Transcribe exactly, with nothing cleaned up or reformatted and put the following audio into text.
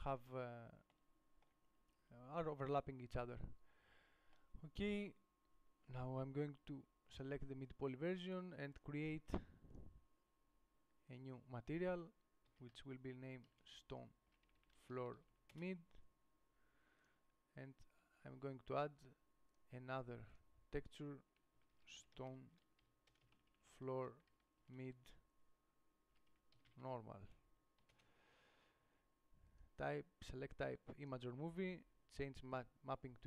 have uh, are overlapping each other. Okay, now I'm going to select the mid-poly version and create a new material which will be named stone floor mid, and I'm going to add another texture, stone floor mid normal. Type, select type image or movie, change ma mapping to